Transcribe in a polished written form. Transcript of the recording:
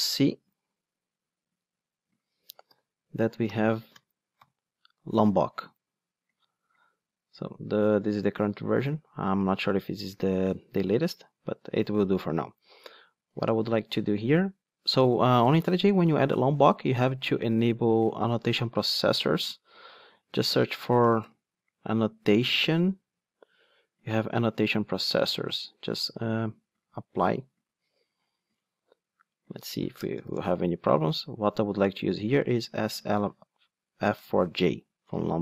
see that we have Lombok. So this is the current version. I'm not sure if this is the latest, but it will do for now. What I would like to do here, so on IntelliJ, when you add Lombok, you have to enable annotation processors. Just search for annotation. You have annotation processors. Just apply. Let's see if we will have any problems. What I would like to use here is SLF4J from Lombok.